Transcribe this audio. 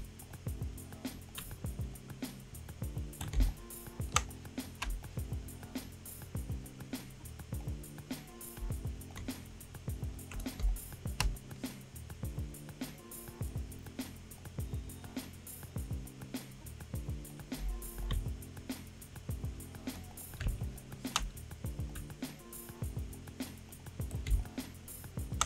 (no speech)